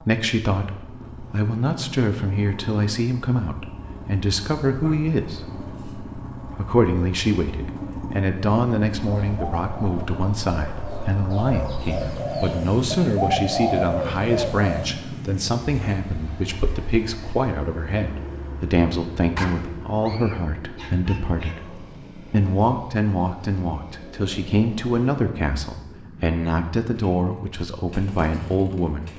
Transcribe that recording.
Next she thought, "I will not stir from here till I see him come out, and discover who he is." Accordingly she waited, and at dawn the next morning the rock moved to one side, and a lion came. But no sooner was she seated on the highest branch than something happened which put the pigs quite out of her head. The damsel thanked him with all her heart, and departed, and walked and walked and walked till she came to another castle, and knocked at the door, which was opened by an old woman.